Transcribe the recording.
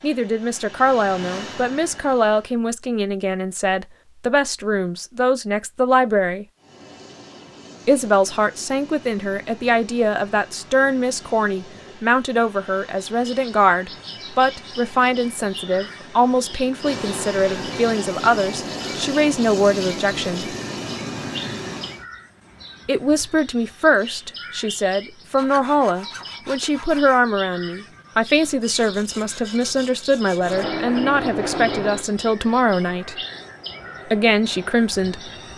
Neither did Mr. Carlyle know, but Miss Carlyle came whisking in again and said, "The best rooms, those next the library." Isabel's heart sank within her at the idea of that stern Miss Corny, mounted over her as resident guard, but, refined and sensitive, almost painfully considerate of the feelings of others, she raised no word of objection. "It whispered to me first," she said, "from Norhala, when she put her arm around me. I fancy the servants must have misunderstood my letter, and not have expected us until tomorrow night." Again she crimsoned.